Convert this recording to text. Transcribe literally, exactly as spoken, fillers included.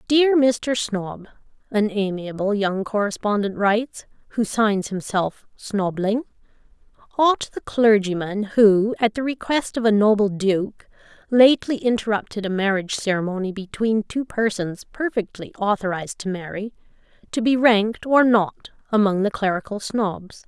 Dear Mister Snob, an amiable young correspondent writes, who signs himself Snobling, ought the clergyman who, at the request of a noble duke, lately interrupted a marriage ceremony between two persons perfectly authorized to marry, to be ranked or not among the clerical snobs?